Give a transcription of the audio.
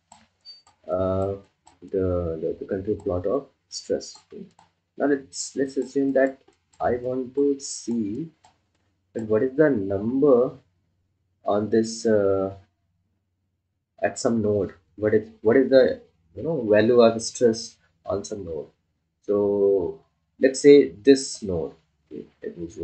uh, the control plot of stress. Okay. Now let's assume that I want to see that what is the number on this at some node. What is the value of stress on some node. So let's say this node. Okay, let me zoom